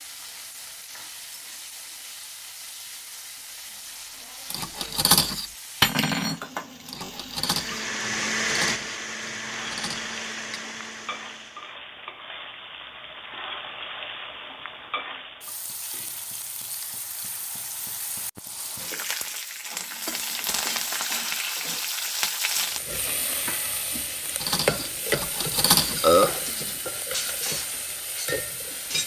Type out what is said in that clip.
(no speech)